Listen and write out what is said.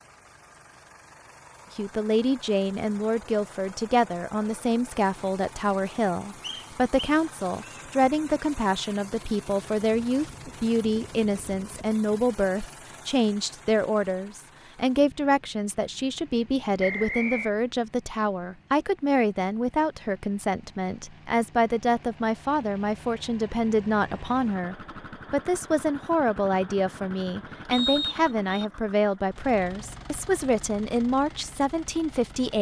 The Lady Jane and Lord Guilford together on the same scaffold at Tower Hill, but the council, dreading the compassion of the people for their youth, beauty, innocence, and noble birth, changed their orders, and gave directions that she should be beheaded within the verge of the tower. I could marry then without her consentment, as by the death of my father my fortune depended not upon her. But this was an horrible idea for me, and thank heaven I have prevailed by prayers. This was written in March 1758.